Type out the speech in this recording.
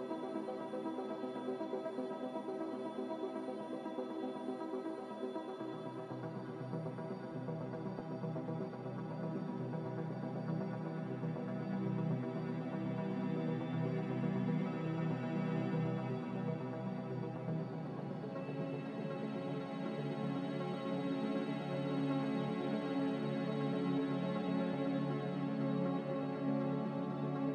(no speech)